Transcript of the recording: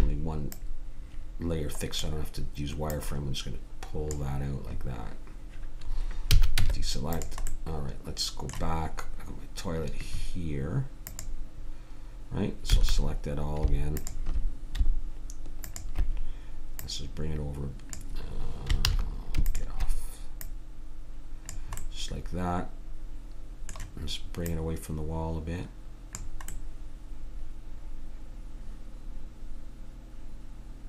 only one layer thick, so I don't have to use wireframe. I'm just going to pull that out like that. Deselect. Alright, let's go back. I got my toilet here. Right, so I'll select it all again. Let's just bring it over. Get off. Just like that. Just bring it away from the wall a bit.